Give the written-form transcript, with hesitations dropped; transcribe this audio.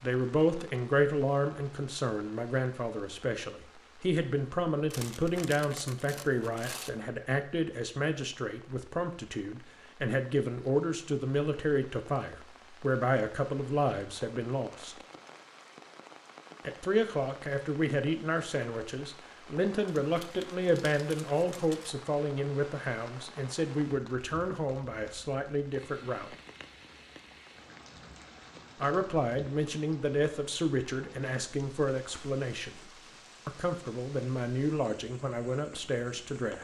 They were both in great alarm and concern, my grandfather especially. He had been prominent in putting down some factory riots and had acted as magistrate with promptitude and had given orders to the military to fire, whereby a couple of lives had been lost. At 3 o'clock, after we had eaten our sandwiches, Linton reluctantly abandoned all hopes of falling in with the hounds and said we would return home by a slightly different route. I replied, mentioning the death of Sir Richard and asking for an explanation. More comfortable than my new lodging when I went upstairs to dress.